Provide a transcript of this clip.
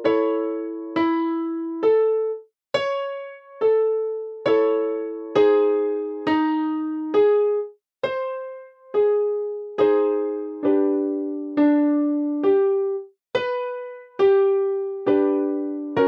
(no speech)